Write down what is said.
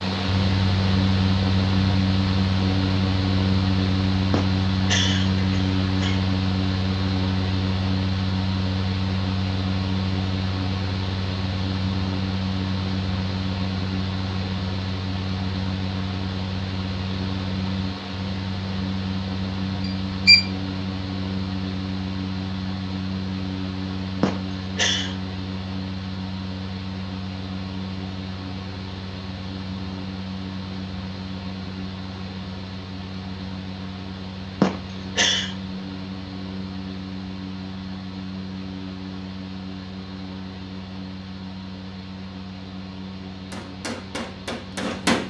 (no speech)